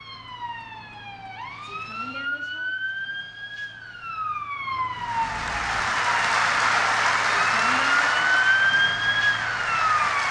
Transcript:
coming down this way?